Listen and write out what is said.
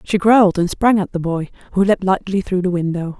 She growled and sprang at the boy, who leapt lightly through the window.